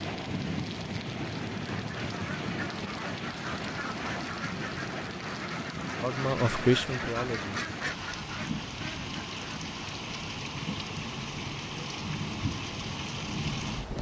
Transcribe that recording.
Dogma of Christian Theology.